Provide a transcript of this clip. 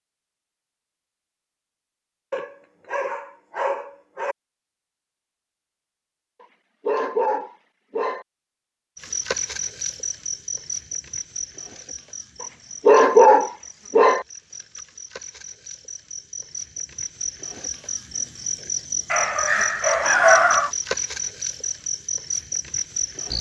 (no speech)